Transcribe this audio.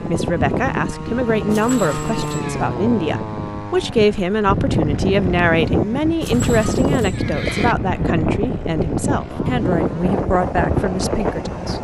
Miss Rebecca asked him a great number of questions about India, which gave him an opportunity of narrating many interesting anecdotes about that country and himself. Handwriting we have brought back from Miss Pinkerton's.